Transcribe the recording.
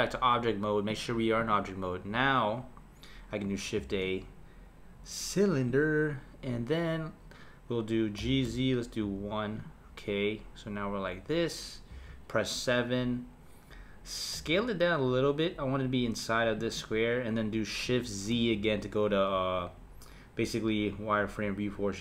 Back to object mode, make sure we are in object mode. Now I can do Shift A, cylinder, and then we'll do GZ, let's do 1. Okay, so now we're like this, press 7, scale it down a little bit. I want it to be inside of this square, and then do Shift Z again to go to basically wireframe reforge